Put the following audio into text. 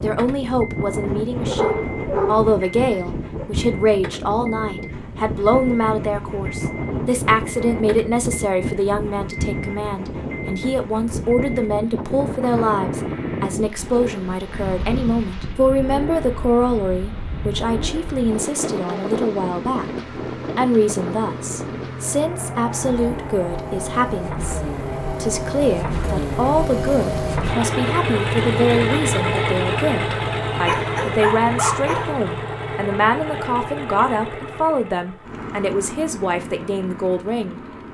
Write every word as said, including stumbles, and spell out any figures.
Their only hope was in meeting a ship, although the gale, which had raged all night, had blown them out of their course. This accident made it necessary for the young man to take command, and he at once ordered the men to pull for their lives, as an explosion might occur at any moment. For remember the corollary, which I chiefly insisted on a little while back, and reasoned thus: since absolute good is happiness, 'tis clear that all the good must be happy for the very reason that they are good. But they ran straight home, and the man in the coffin got up and followed them, and it was his wife that gained the gold ring,